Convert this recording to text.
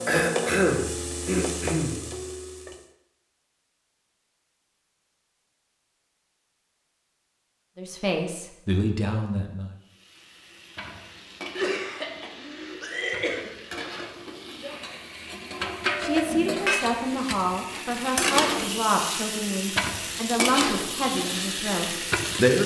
There's face. They lay down that night. She had seated herself in the hall, for her heart dropped chokingly, and a lump was heavy in her throat. There